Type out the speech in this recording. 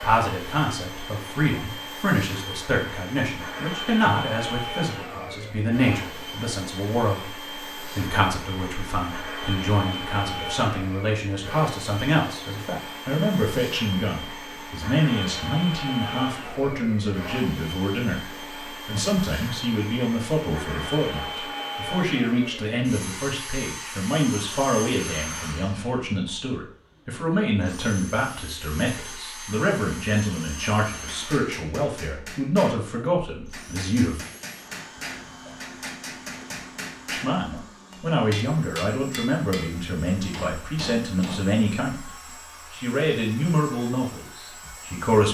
Positive concept of freedom furnishes this third cognition, which cannot, as with physical causes, be the nature of the sensible world, in the concept of which we find conjoined the concept of something in relation as cause to something else as effect. I remember fetching Gun as many as 19.5 quarterns of gin before dinner, and sometimes he would be on the fuddle for a fortnight. Before she had reached the end of the first page, her mind was far away again from the unfortunate story. If Romain had turned Baptist or Methodist, the reverend gentleman in charge of his spiritual welfare would not have forgotten his youth. Man, when I was younger, I don't remember being tormented by presentiments of any kind. She read innumerable novels. She corresponded